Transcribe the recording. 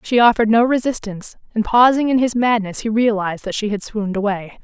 She offered no resistance, and pausing in his madness he realized that she had swooned away.